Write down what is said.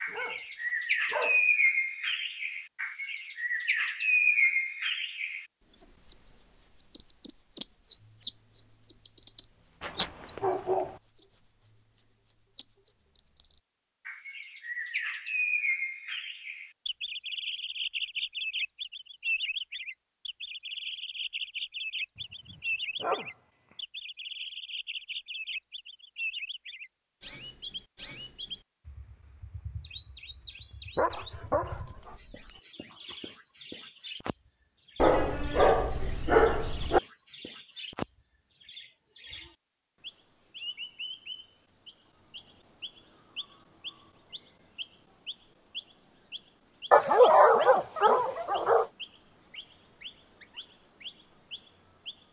(no speech)